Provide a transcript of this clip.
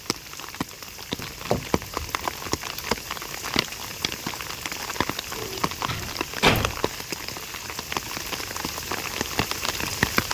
(no speech)